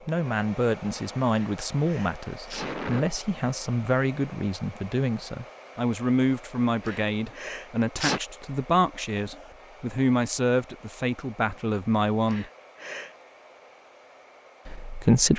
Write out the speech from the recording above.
No man burdens his mind with small matters unless he has some very good reason for doing so. I was removed from my brigade and attached to the Berkshires, with whom I served at the fatal battle of Maiwand. Considering